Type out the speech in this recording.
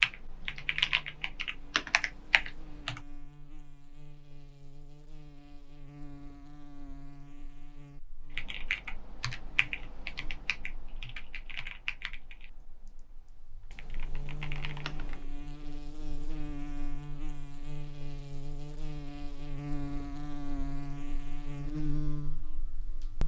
(no speech)